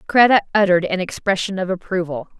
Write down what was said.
Greta uttered an expression of approval.